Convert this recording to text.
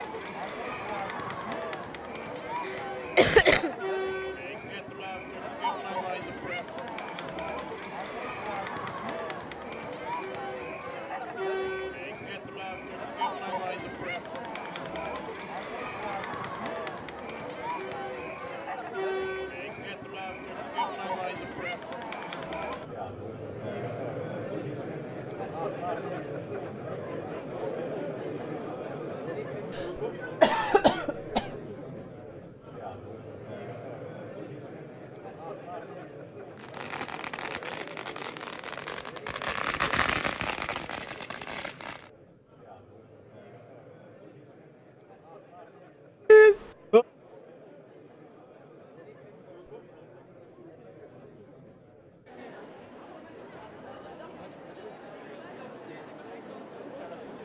(no speech)